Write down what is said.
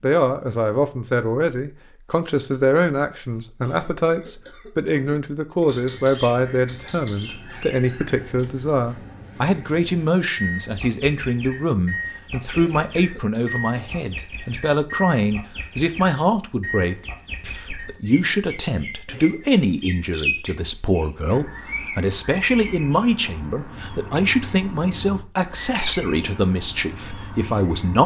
They are, as I have often said already, conscious of their own actions and appetites, but ignorant of the causes whereby they are determined to any particular desire. I had great emotions at his entering the room, and threw my apron over my head, and fell a-crying, as if my heart would break. You should attempt to do any injury to this poor girl, and especially in my chamber, that I should think myself accessory to the mischief, if I was not